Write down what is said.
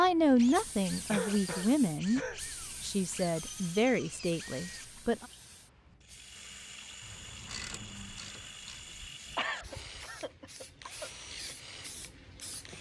"I know nothing of weak women," she said, very stately, "but